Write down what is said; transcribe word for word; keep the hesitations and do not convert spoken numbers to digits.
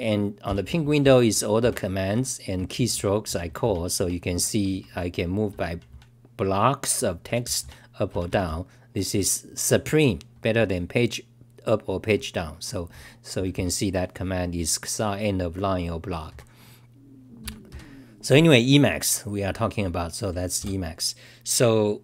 And on the pink window is all the commands and keystrokes I call. So you can see I can move by blocks of text up or down. This is supreme, better than page up or page down. So, so you can see that command is end of line or block. So anyway, Emacs we are talking about. So that's Emacs. So